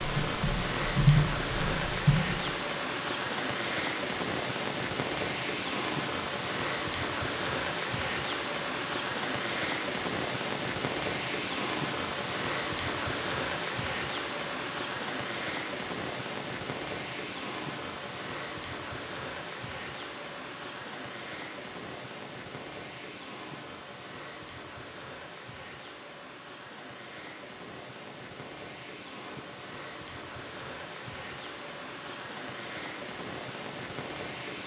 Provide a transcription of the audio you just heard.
(no speech)